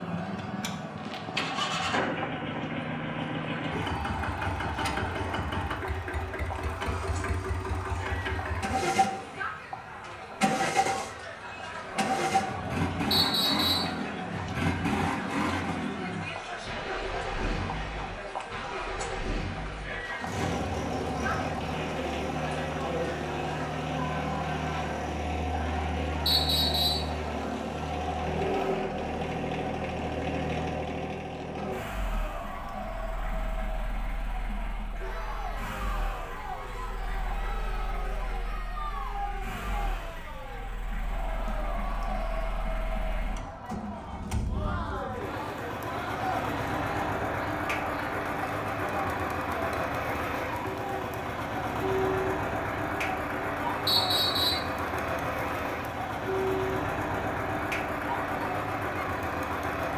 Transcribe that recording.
(no speech)